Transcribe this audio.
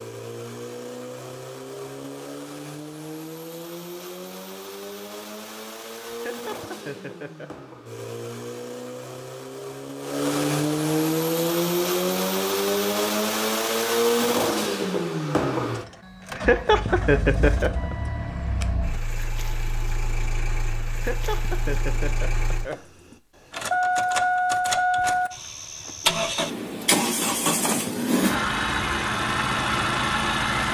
(no speech)